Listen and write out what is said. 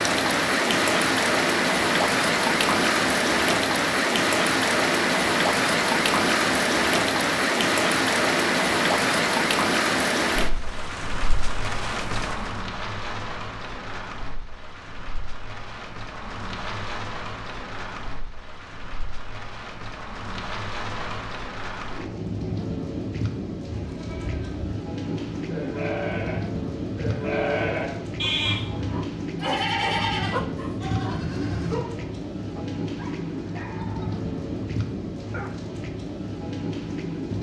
(no speech)